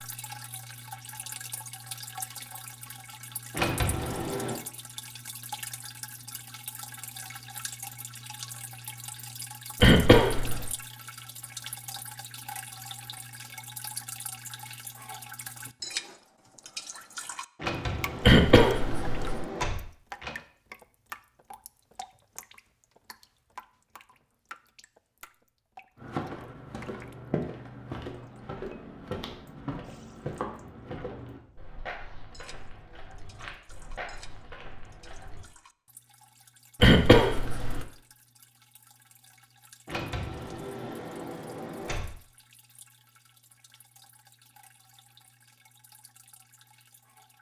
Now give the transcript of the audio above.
(no speech)